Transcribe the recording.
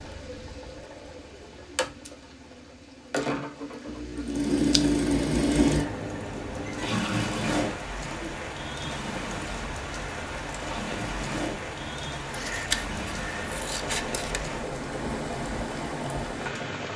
(no speech)